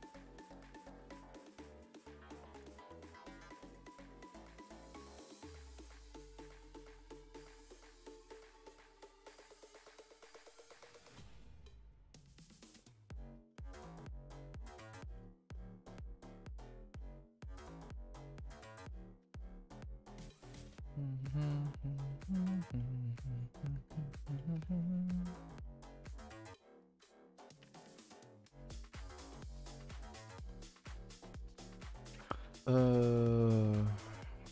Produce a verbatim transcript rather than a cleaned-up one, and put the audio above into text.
Euh...